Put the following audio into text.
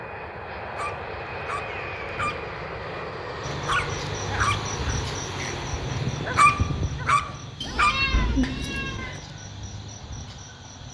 (no speech)